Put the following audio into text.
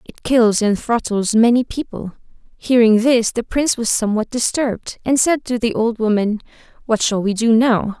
It kills and throttles many people." Hearing this, the prince was somewhat disturbed and said to the old woman, "What shall we do now?